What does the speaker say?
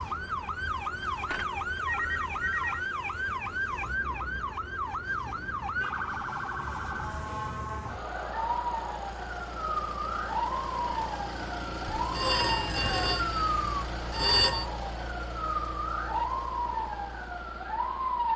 (no speech)